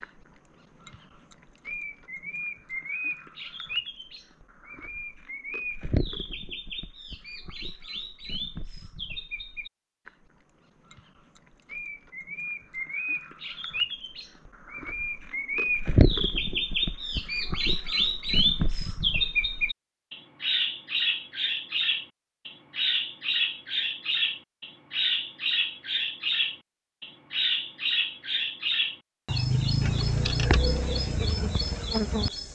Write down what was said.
(no speech)